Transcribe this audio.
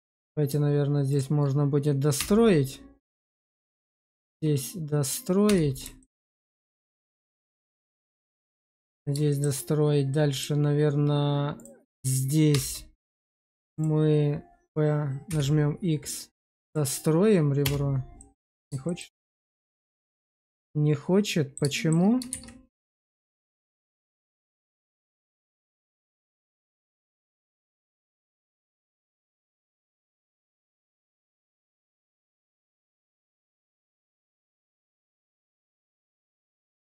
Давайте, наверное, здесь можно будет достроить. Здесь достроить. Здесь достроить. Дальше, наверное, здесь мы нажмем X. Достроим ребро. Не хочет? Не хочет. Почему?